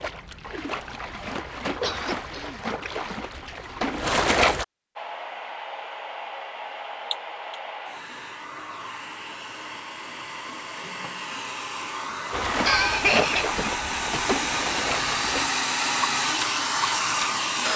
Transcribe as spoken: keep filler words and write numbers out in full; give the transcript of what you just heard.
(no speech)